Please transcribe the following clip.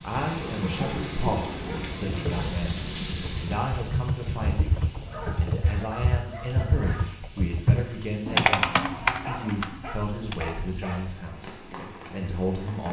"I am a shepherd, Paul," said the young man, "and I have come to find you, and as I am in a hurry we had better begin at once." The youth felt his way to the giant's house, and told him all.